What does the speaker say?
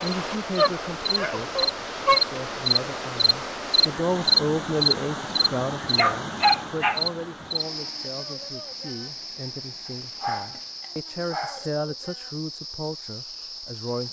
When the details were completed, of course another hour, the door was opened and the anxious crowd of men, who had already formed themselves into a queue, entered in single file. They cherished a cell at such rude sepulture as Roaring